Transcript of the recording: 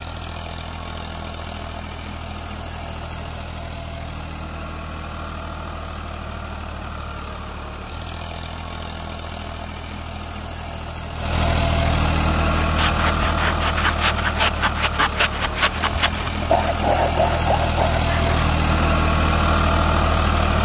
(no speech)